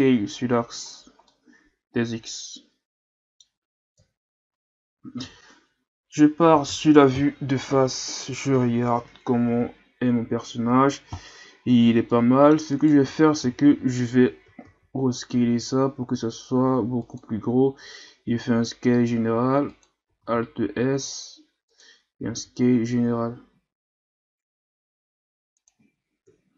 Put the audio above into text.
Sudox des X. Je pars sur la vue de face, je regarde comment est mon personnage. Il est pas mal. Ce que je vais faire, c'est que je vais rescaler ça pour que ça soit beaucoup plus gros. Il fait un scale général, Alt S et un scale général.